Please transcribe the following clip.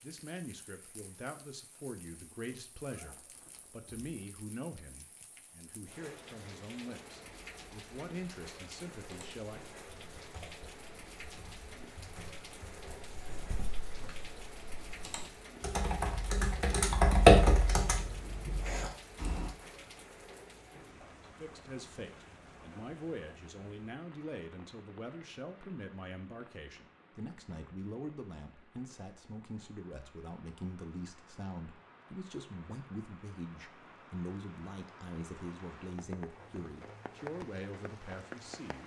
This manuscript will doubtless afford you the greatest pleasure, but to me, who know him, and who hear it from his own lips, with what interest and sympathy shall I... Fixed as fate, and my voyage is only now delayed until the weather shall permit my embarkation. The next night we lowered the lamp and sat smoking cigarettes without making the least sound. He was just white with rage, and those light eyes of his were blazing with fury. Your way over the pathless seas